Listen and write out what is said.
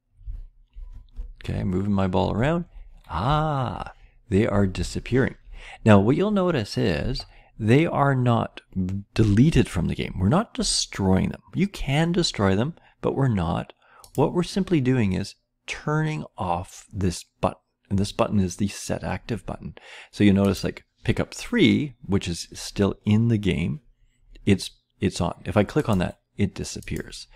Okay, moving my ball around. Ah, they are disappearing. Now, what you'll notice is they are not deleted from the game. We're not destroying them. You can destroy them, but we're not. What we're simply doing is turning off this button. And this button is the set active button. So you notice like pickup 3, which is still in the game, it's on. If I click on that, it disappears.